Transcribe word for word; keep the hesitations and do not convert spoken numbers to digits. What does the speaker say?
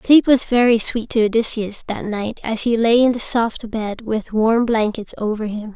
Sleep was very sweet to Odysseus that night as he lay in the soft bed with warm blankets over him.